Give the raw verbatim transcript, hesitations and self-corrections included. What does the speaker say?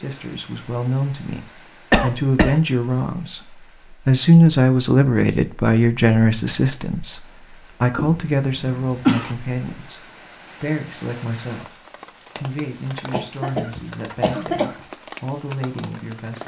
sisters was well known to me, and to avenge your wrongs. As soon as I was liberated by your generous assistance, I called together several of my companions, fairies like myself, conveyed into your storehouses at Baghdad all the lading of your vessels,